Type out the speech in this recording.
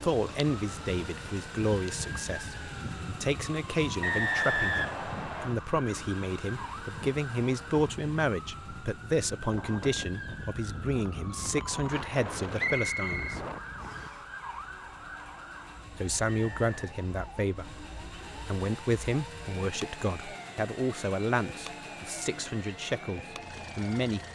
Saul envies David for his glorious success, and takes an occasion of entrapping him, from the promise he made him of giving him his daughter in marriage, but this upon condition of his bringing him 600 heads of the Philistines. So Samuel granted him that favour, and went with him and worshipped God. He had also a lance of 600 shekels, and many